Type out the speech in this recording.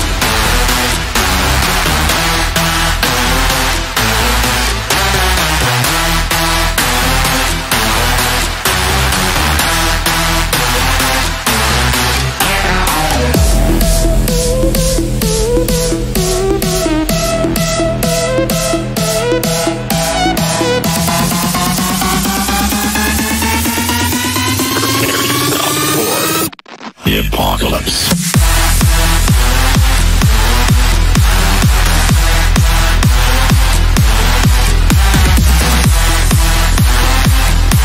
The apocalypse.